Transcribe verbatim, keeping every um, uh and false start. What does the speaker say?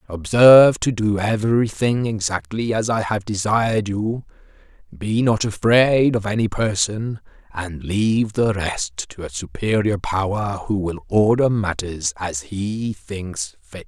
Observe to do everything exactly as I have desired you. Be not afraid of any person, and leave the rest to a superior power who will order matters as he thinks fit.